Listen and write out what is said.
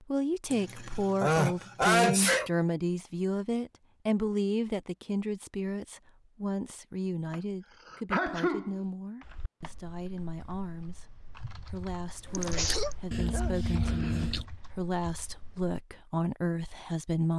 Will you take poor old Baron Dermody's view of it and believe that the kindred spirits, once reunited, could be parted no more? Has died in my arms. Her last words have been spoken to me. Her last look on earth has been mine.